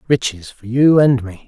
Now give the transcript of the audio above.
riches for you and me.